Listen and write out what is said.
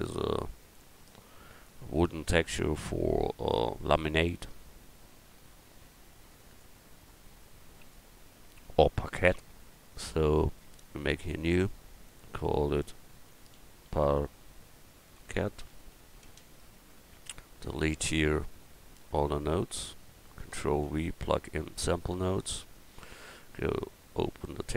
is a wooden texture for laminate or parquet. So we make a new, call it parquet. Delete here all the nodes. Control V, plug in sample nodes. Go open the